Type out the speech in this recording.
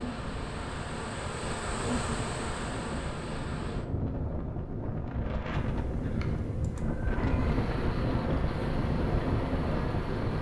(no speech)